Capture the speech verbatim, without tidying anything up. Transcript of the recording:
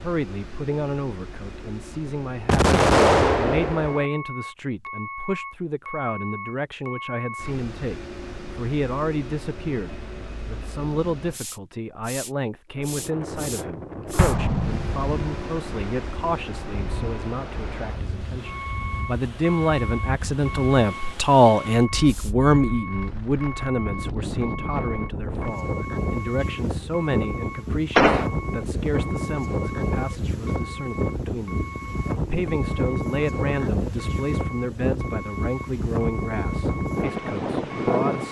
Hurriedly putting on an overcoat and seizing my hat, I made my way into the street and pushed through the crowd in the direction which I had seen him take, for he had already disappeared. With some little difficulty, I at length came within sight of him, approached and followed him closely, yet cautiously, so as not to attract his attention. By the dim light of an accidental lamp, tall, antique, worm-eaten, wooden tenements were seen tottering to their fall, in directions so many and capricious that scarce the semblance of a passage was discernible between them. The paving stones lay at random, displaced from their beds by the rankly growing grass. Waistcoats, broad,